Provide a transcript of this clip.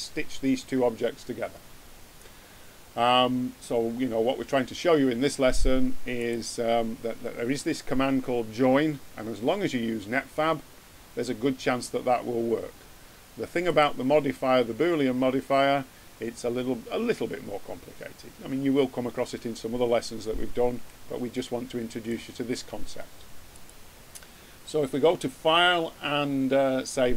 stitch these two objects together. So you know what we're trying to show you in this lesson is that there is this command called join, and as long as you use netfab, there's a good chance that that will work. The thing about the modifier, the Boolean modifier, it's a little bit more complicated. I mean, you will come across it in some other lessons that we've done, but we just want to introduce you to this concept. So if we go to File and save